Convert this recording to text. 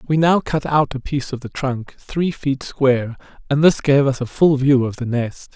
We now cut out a piece of the trunk 3 feet square, and this gave us a full view of the nest.